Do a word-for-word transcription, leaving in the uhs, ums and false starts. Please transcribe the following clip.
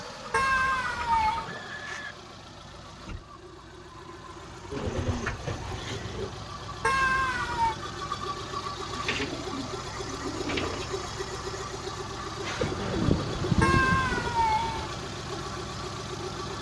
(no speech)